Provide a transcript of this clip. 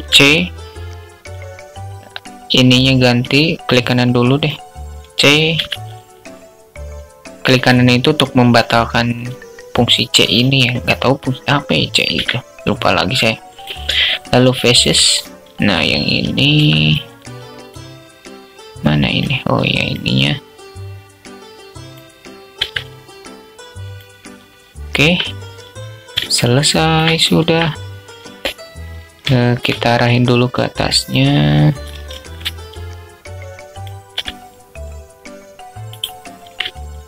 C, ininya ganti, klik kanan dulu deh, C, klik kanan itu untuk membatalkan fungsi C ini ya, nggak tahu fungsi apa ya C itu, lupa lagi saya. Lalu faces, nah yang ini mana ini, oh ya ininya. Oke, selesai sudah. Kita arahin dulu ke atasnya.